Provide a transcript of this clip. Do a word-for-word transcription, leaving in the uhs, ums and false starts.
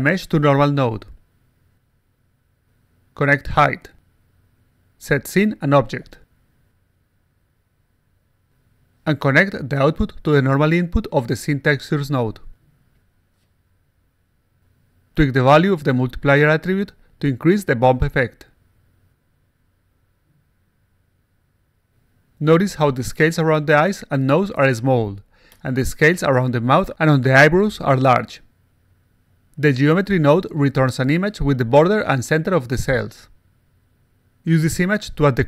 Mesh to normal node. Connect height. Set scene and object. And connect the output to the normal input of the scene textures node. Tweak the value of the multiplier attribute to increase the bump effect. Notice how the scales around the eyes and nose are small, and the scales around the mouth and on the eyebrows are large. The geometry node returns an image with the border and center of the cells. Use this image to add the